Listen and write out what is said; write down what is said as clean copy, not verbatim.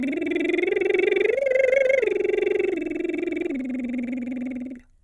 (no speech)